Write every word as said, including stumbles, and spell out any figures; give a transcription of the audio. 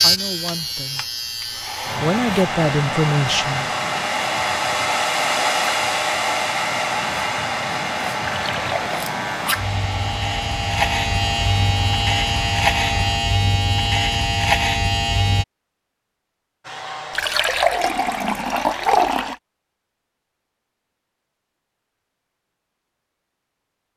I know one thing. When I get that information,